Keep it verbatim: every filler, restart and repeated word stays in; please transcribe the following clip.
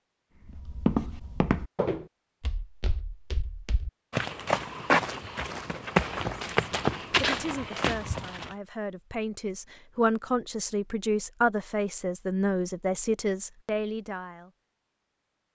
But it isn't the first time I have heard of painters who unconsciously produce other faces than those of their sitters. Daily Dial.